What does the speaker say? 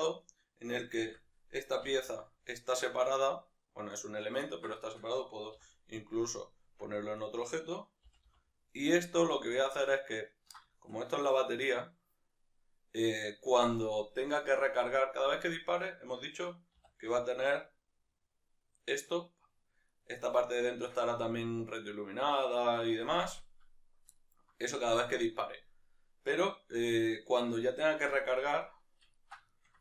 en el que esta pieza está separada, bueno, es un elemento, pero está separado, puedo incluso ponerlo en otro objeto. Y esto lo que voy a hacer es que, como esto es la batería, cuando tenga que recargar, cada vez que dispare, hemos dicho que va a tener esto. Esta parte de dentro estará también retroiluminada y demás. Eso cada vez que dispare. Pero cuando ya tenga que recargar,